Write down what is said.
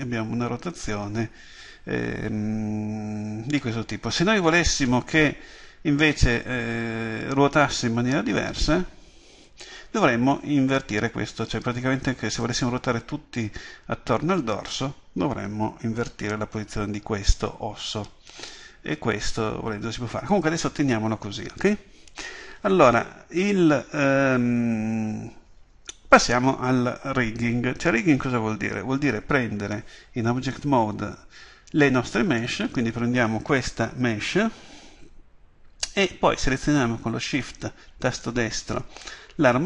abbiamo una rotazione di questo tipo. Se noi volessimo che invece ruotasse in maniera diversa, dovremmo invertire questo, cioè praticamente che se volessimo ruotare tutti attorno al dorso dovremmo invertire la posizione di questo osso, e questo volendo si può fare. Comunque adesso teniamolo così, ok? Allora passiamo al rigging. Cioè rigging cosa vuol dire? Vuol dire prendere in object mode le nostre mesh, quindi prendiamo questa mesh e poi selezioniamo con lo shift tasto destro l'arma